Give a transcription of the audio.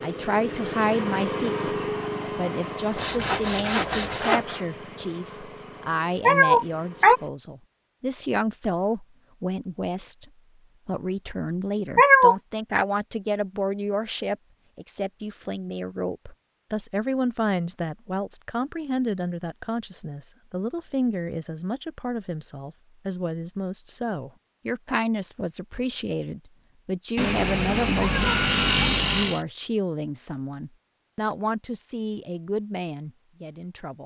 I tried to hide my secret, but if justice demands his capture, Chief, I am at your disposal." This young fellow went west, but returned later. "Don't think I want to get aboard your ship, except you fling me a rope." Thus everyone finds that, whilst comprehended under that consciousness, the little finger is as much a part of himself as what is most so. Your kindness was appreciated, but you have another motive. You are shielding someone. Not want to see a good man get in trouble.